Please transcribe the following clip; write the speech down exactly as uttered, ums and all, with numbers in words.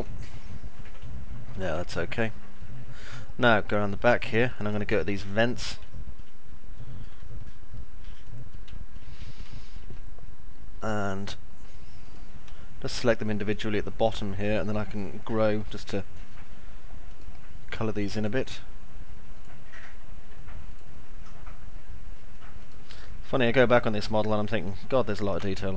Yeah, that's okay. Now go around the back here, and I'm going to go to these vents. And just select them individually at the bottom here, and then I can grow just to colour these in a bit. Funny, I go back on this model and I'm thinking, God, there's a lot of detail.